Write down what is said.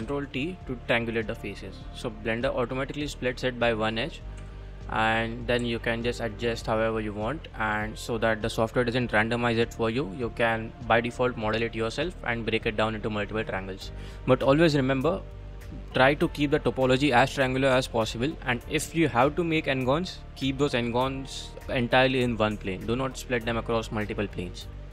Ctrl T to triangulate the faces. So Blender automatically splits it by one edge, and then you can just adjust however you want, and so that the software doesn't randomize it for you, you can by default model it yourself and break it down into multiple triangles. But always remember, try to keep the topology as triangular as possible, and if you have to make n-gons, keep those n-gons entirely in one plane. Do not split them across multiple planes.